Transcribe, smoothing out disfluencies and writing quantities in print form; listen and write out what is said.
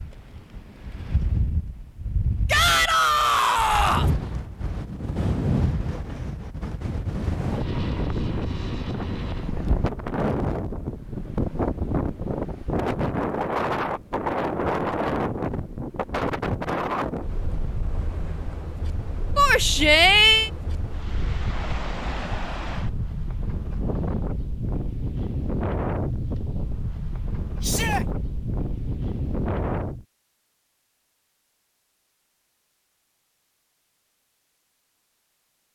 Get off! For shame! Shit!